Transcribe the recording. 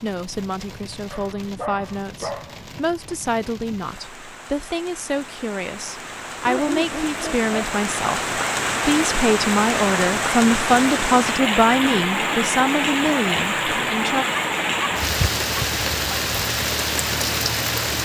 "No," said Monte Cristo, folding the 5 notes. "Most decidedly not. The thing is so curious. I will make the experiment myself. Please pay to my order, from the fund deposited by me, the sum of $1 million, in